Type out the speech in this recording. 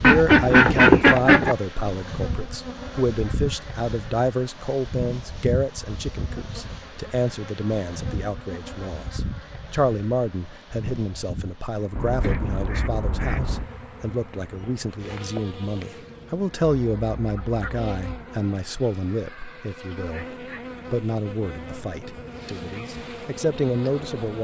Here I encountered 5 other pallid culprits, who had been fished out of divers coal bins, garrets, and chicken coops, to answer the demands of the outraged laws. Charlie Marden had hidden himself in a pile of gravel behind his father's house, and looked like a recently exhumed mummy. I will tell you about my black eye and my swollen lip, if you will, but not a word of the fight, activities, excepting a noticeable